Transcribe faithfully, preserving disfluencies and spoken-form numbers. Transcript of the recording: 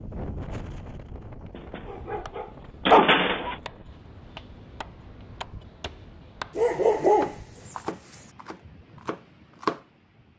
(no speech)